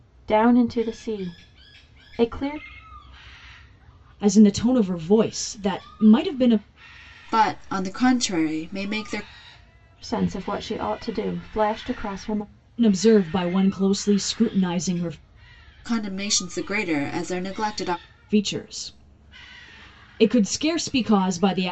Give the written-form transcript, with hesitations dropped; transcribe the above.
down into the sea. A clear... As in the tone of her voice, that might have been a... But, on the contrary, may make their... sense of what she ought to do flashed across her mind. Observed by one closely scrutinizing her... condemnations the greater as their neglected... features. It could scarce be caused by the